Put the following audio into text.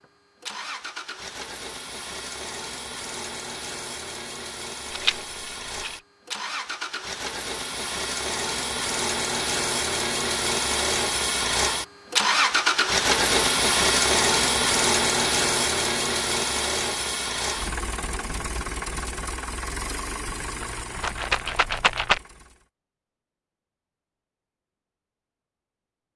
(no speech)